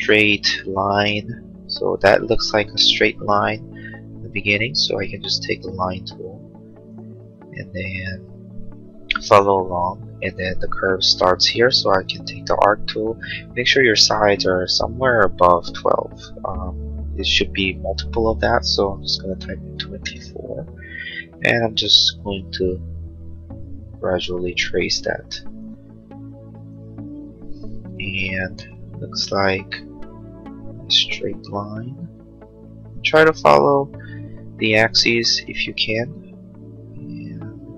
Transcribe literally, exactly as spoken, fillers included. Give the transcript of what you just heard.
straight line. So that looks like a straight line in the beginning, so I can just take the line tool and then follow along, and then the curve starts here, so I can take the arc tool. Make sure your sides are somewhere above twelve. Um, it should be multiple of that, so I'm just going to type in twenty-four, and I'm just going to gradually trace that. And looks like a straight line. Try to follow the axes if you can.